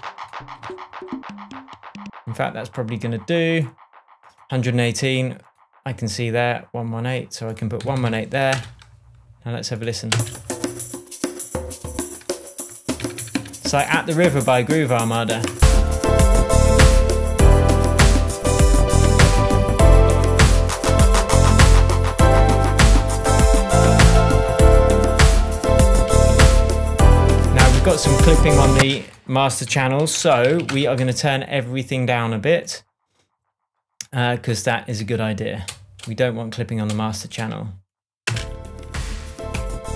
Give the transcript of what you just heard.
In fact, that's probably going to do 118. I can see there 118, so I can put 118 there. Now let's have a listen. It's like At the River by Groove Armada. We've got some clipping on the master channels, so we are going to turn everything down a bit because that is a good idea. We don't want clipping on the master channel.